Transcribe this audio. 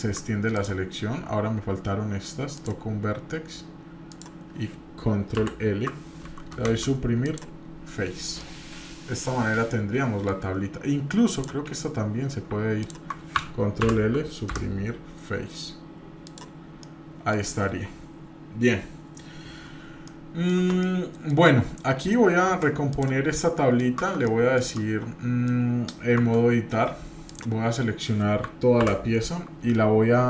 Se extiende la selección. Ahora me faltaron estas. Toco un vertex y control L. Le doy suprimir face. De esta manera tendríamos la tablita. Incluso creo que esta también se puede ir. Control L, suprimir face. Ahí estaría. Bien. Bueno, aquí voy a recomponer esta tablita. Le voy a decir en modo editar. Voy a seleccionar toda la pieza y la voy a